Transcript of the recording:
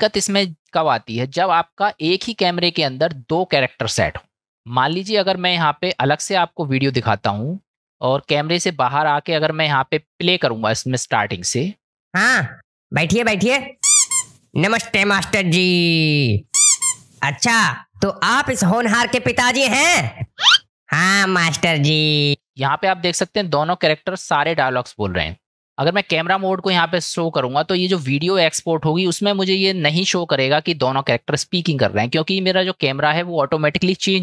दिक्कत इसमें कब आती है, जब आपका एक ही कैमरे के अंदर 2 कैरेक्टर सेट हो। मान लीजिए अगर मैं यहाँ पे अलग से आपको वीडियो दिखाता हूँ और कैमरे से बाहर आके अगर मैं यहाँ पे प्ले करूंगा इसमें स्टार्टिंग से। हाँ बैठिए बैठिए। नमस्ते मास्टर जी। अच्छा तो आप इस होनहार के पिताजी हैं? हाँ मास्टर जी। यहाँ पे आप देख सकते हैं दोनों कैरेक्टर सारे डायलॉग्स बोल रहे हैं। अगर मैं कैमरा मोड को यहाँ पे शो करूंगा तो ये जो वीडियो एक्सपोर्ट होगी उसमें मुझे ये नहीं शो करेगा कि दोनों कैरेक्टर स्पीकिंग कर रहे हैं, क्योंकि मेरा जो कैमरा है वो ऑटोमेटिकली चेंज